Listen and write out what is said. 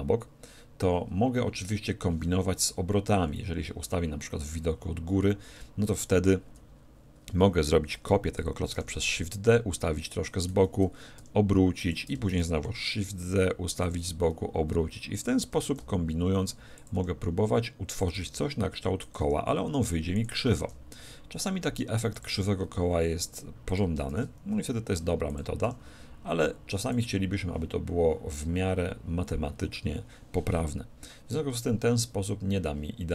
na bok, to mogę oczywiście kombinować z obrotami. Jeżeli się ustawi na przykład w widoku od góry, no to wtedy mogę zrobić kopię tego klocka przez Shift-D, ustawić troszkę z boku, obrócić i później znowu Shift-D, ustawić z boku, obrócić. I w ten sposób kombinując mogę próbować utworzyć coś na kształt koła, ale ono wyjdzie mi krzywo. Czasami taki efekt krzywego koła jest pożądany, no i wtedy to jest dobra metoda, ale czasami chcielibyśmy, aby to było w miarę matematycznie poprawne. W związku z tym ten sposób nie da mi idealnie